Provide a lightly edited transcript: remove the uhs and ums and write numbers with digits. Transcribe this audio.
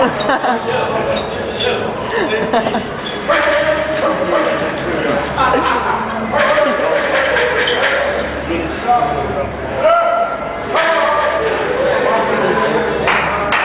(no speech)